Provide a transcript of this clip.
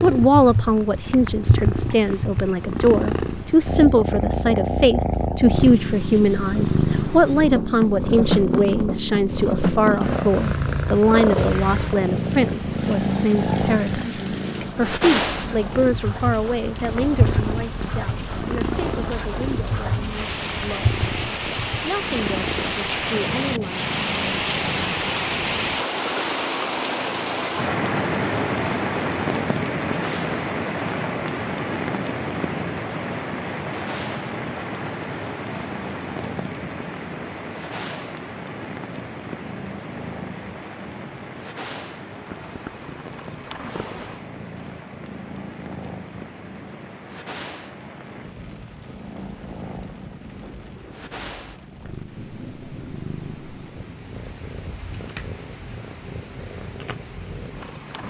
What wall upon what hinges turned stands open like a door, too simple for the sight of faith, too huge for human eyes? What light upon what ancient ways shines to a far-off goal, the line of the lost land of France, or the plains of paradise? Her feet, like birds from far away, that lingered on the lights of doubt, and her face was like a window where I might have loved. Nothing, therefore, would screw any line upon her